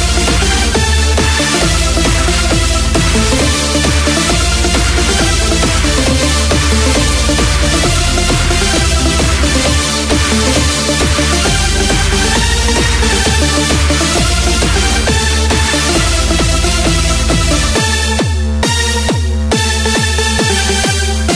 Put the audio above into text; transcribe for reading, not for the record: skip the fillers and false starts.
(no speech)